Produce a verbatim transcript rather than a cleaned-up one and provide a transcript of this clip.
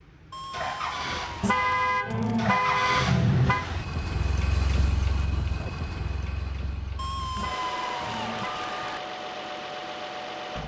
(no speech)